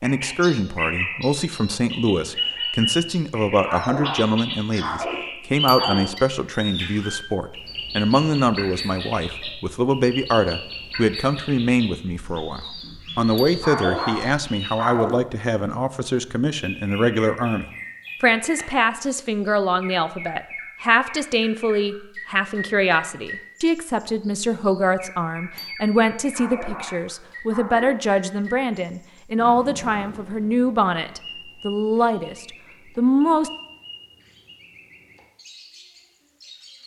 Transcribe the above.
An excursion party, mostly from St. Louis, consisting of about 100 gentlemen and ladies, came out on a special train to view the sport, and among the number was my wife, with little baby Arda, who had come to remain with me for a while. On the way thither, he asked me how I would like to have an officer's commission in the regular army. Francis passed his finger along the alphabet, half disdainfully, half in curiosity. She accepted Mr. Hogarth's arm and went to see the pictures with a better judge than Brandon, in all the triumph of her new bonnet, the lightest, the most